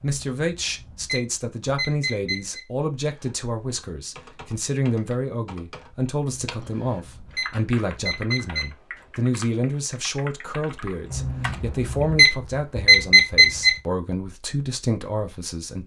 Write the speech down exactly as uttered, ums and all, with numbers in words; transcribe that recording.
Mister Veitch states that the Japanese ladies all objected to our whiskers, considering them very ugly, and told us to cut them off and be like Japanese men. The New Zealanders have short, curled beards, yet they formerly plucked out the hairs on the face, organ with two distinct orifices and